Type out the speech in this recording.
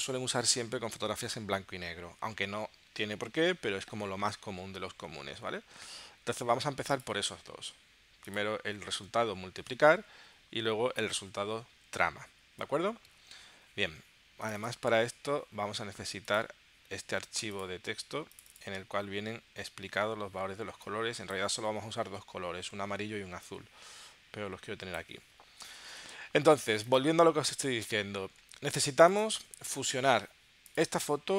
suelen usar siempre con fotografías en blanco y negro, aunque no tiene por qué, pero es como lo más común de los comunes, ¿vale? Entonces vamos a empezar por esos dos. Primero el resultado multiplicar y luego el resultado trama, ¿de acuerdo? Bien, además para esto vamos a necesitar este archivo de texto en el cual vienen explicados los valores de los colores. En realidad solo vamos a usar dos colores, un amarillo y un azul, pero los quiero tener aquí. Entonces, volviendo a lo que os estoy diciendo, necesitamos fusionar esta foto